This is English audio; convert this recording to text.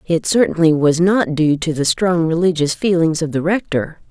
It certainly was not due to the strong religious feelings of the rector.